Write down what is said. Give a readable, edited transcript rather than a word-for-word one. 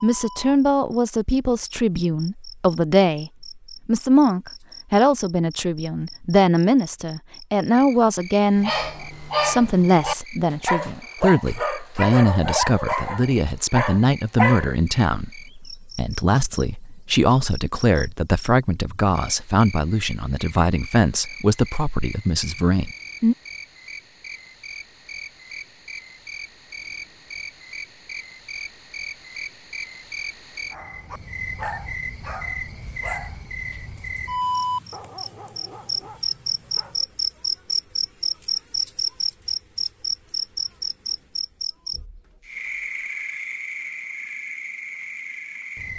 Mr. Turnbull was the people's tribune of the day. Mr. Monk had also been a tribune, then a minister, and now was again something less than a tribune. Thirdly, Diana had discovered that Lydia had spent the night of the murder in town. And lastly, she also declared that the fragment of gauze found by Lucian on the dividing fence was the property of Mrs. Vrain.